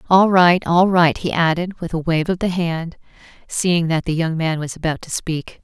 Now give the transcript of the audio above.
All right, he added with a wave of the hand, seeing that the young man was about to speak.